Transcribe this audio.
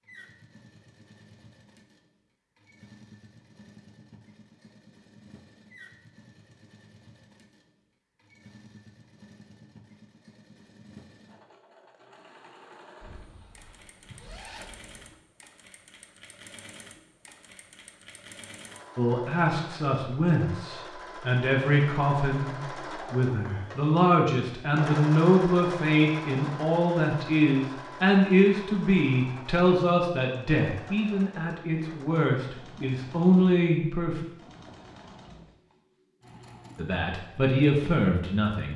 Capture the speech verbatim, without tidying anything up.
Asks us whence, and every coffin whither. The largest and the nobler fate in all that is and is to be tells us that death, even at its worst, is only perfect. The bat, but he affirmed nothing.